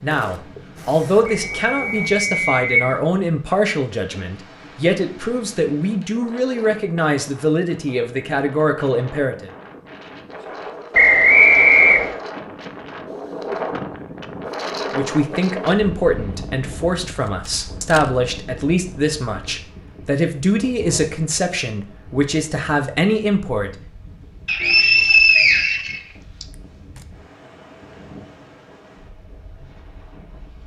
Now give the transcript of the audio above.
Now, although this cannot be justified in our own impartial judgment, yet it proves that we do really recognize the validity of the categorical imperative. Which we think unimportant and forced from us, established at least this much, that if duty is a conception which is to have any import,